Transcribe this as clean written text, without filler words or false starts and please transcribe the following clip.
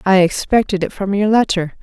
I expected it from your letter.